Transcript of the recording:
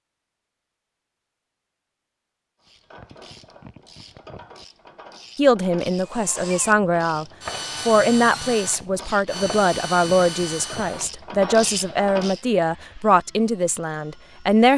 healed him in the quest of the Sangreal, for in that place was part of the blood of our Lord Jesus Christ, that Joseph of Arimathea brought into this land, and there